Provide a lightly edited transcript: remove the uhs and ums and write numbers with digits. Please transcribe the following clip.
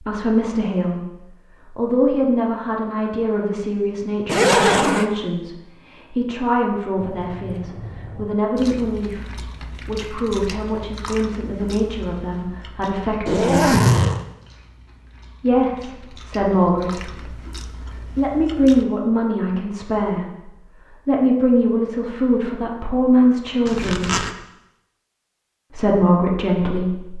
As for Mr. Hale, although he had never had an idea of the serious nature of their emotions, he triumphed over their fears with an evident relief which proved how much his glimpse into the nature of them had affected him. "Yes," said Margaret. "Let me bring you what money I can spare. Let me bring you a little food for that poor man's children," said Margaret gently.